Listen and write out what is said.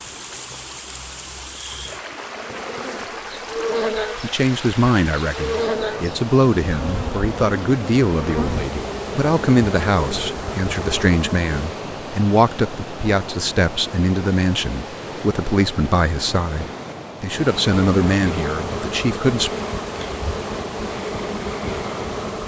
He changed his mind, I reckon. It's a blow to him, for he thought a good deal of the old lady. "But I'll come into the house," answered the strange man, and walked up the piazza steps and into the mansion, with the policeman by his side. They should have sent another man here, but the chief couldn't